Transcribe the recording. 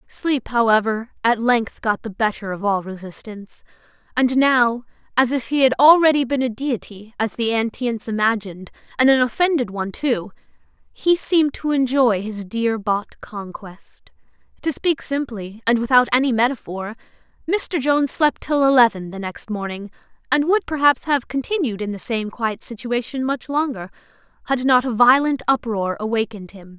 Sleep, however, at length got the better of all resistance, and now, as if he had already been a deity, as the Antients imagined, and an offended one too, he seemed to enjoy his dear-bought conquest. To speak simply, and without any metaphor, Mr. Jones slept till 11 the next morning, and would perhaps have continued in the same quiet situation much longer, had not a violent uproar awakened him.